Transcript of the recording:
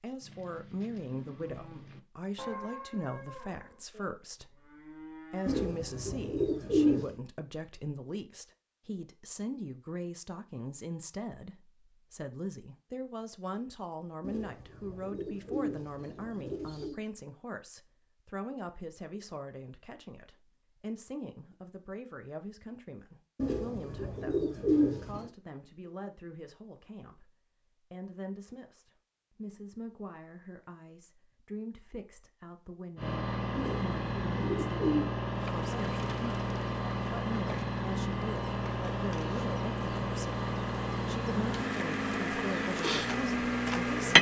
As for marrying the widow, I should like to know the facts first. As to Mrs. C., she wouldn't object in the least. "He'd send you gray stockings instead," said Lizzie. There was one tall Norman knight who rode before the Norman army on a prancing horse, throwing up his heavy sword and catching it, and singing of the bravery of his countrymen. William took them, caused them to be led through his whole camp, and then dismissed. Mrs. Maguire, her eyes dreamed fixed out the window, as she did, but very little of the horse. She could not afford to throw over her cousin